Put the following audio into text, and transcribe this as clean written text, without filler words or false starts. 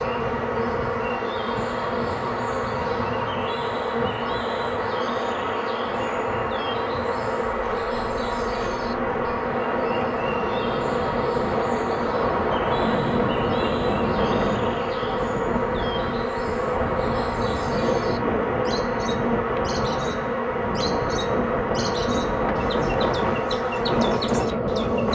(no speech)